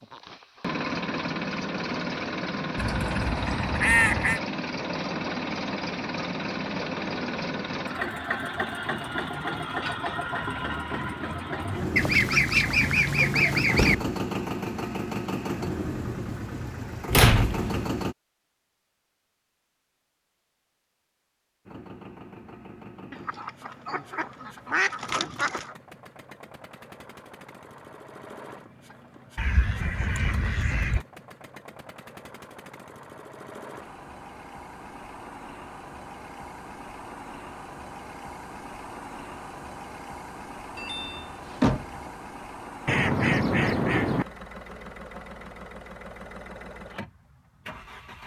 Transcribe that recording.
(no speech)